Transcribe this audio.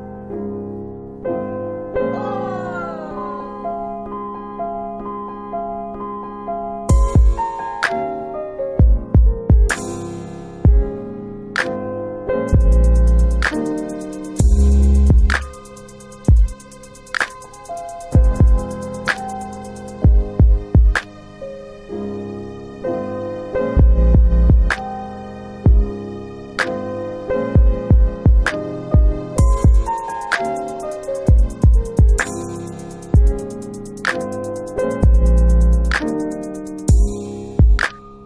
(no speech)